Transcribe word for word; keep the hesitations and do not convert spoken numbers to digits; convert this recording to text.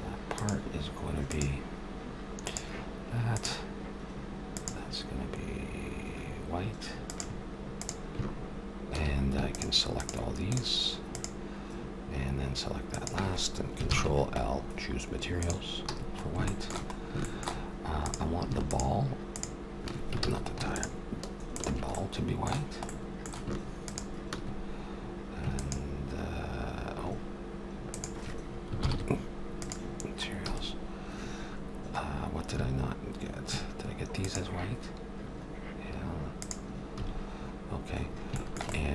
That part is going to be, that, that's going to be white. And I can select all these. And then select that last and Control L, choose materials for white. Uh, I want the ball, not the tire, the ball to be white. And, uh, oh, materials. Uh, what did I not get? Did I get these as white? Yeah. Okay. And